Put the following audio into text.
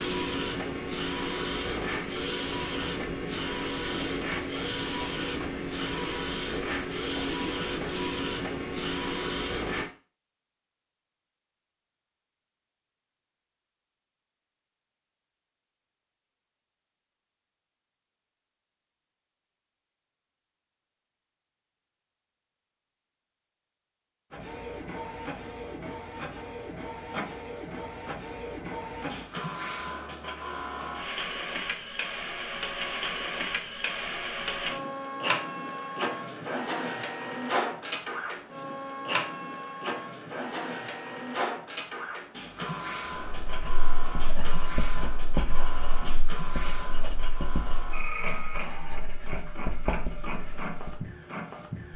(no speech)